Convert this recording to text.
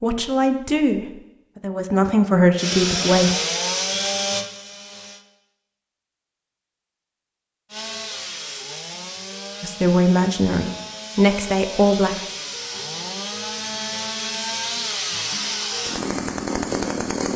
What shall I do? But there was nothing for her to do but wait. They were imaginary. Next day, all black.